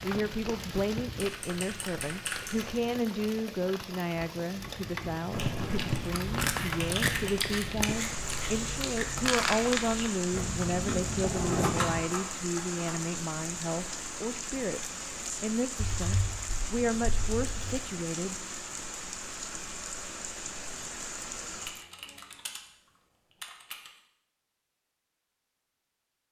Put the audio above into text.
We hear people blaming it in their servants, who can and do go to Niagara, to the south, to the springs, to Europe, to the seaside. In short, who are always on the move whenever they feel the need of variety to reanimate mind, health, or spirit. In this respect, we are much worse situated